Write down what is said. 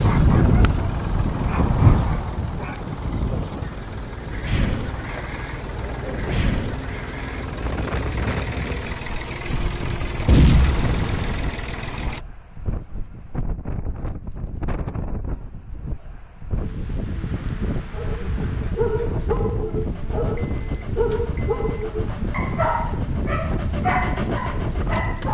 (no speech)